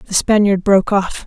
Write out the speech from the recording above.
The Spaniard broke off.